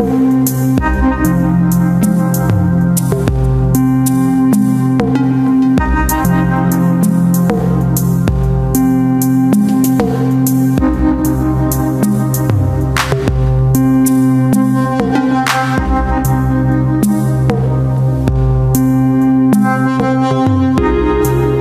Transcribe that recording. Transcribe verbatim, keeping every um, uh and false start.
(no speech)